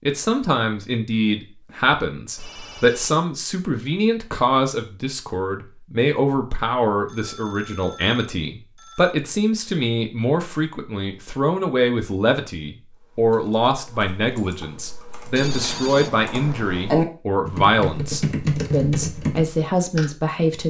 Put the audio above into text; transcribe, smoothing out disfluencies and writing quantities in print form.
It sometimes, indeed, happens that some supervenient cause of discord may overpower this original amity, but it seems to me more frequently thrown away with levity or lost by negligence than destroyed by injury or violence. As their husbands behave to